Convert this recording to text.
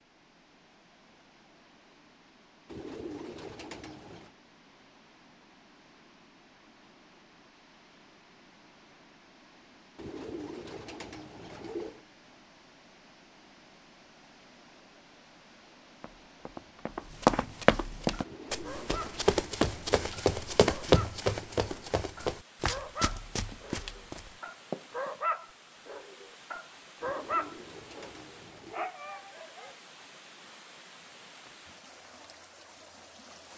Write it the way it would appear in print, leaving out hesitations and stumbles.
(no speech)